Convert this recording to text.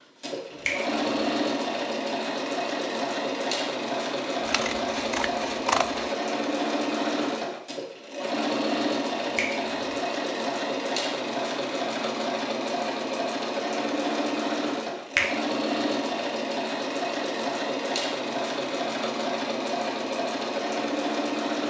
(no speech)